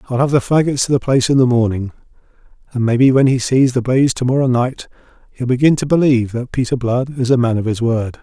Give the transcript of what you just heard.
I'll have the faggots to the place in the morning, and maybe when he sees the blaze tomorrow night, he'll begin to believe that Peter Blood is a man of his word.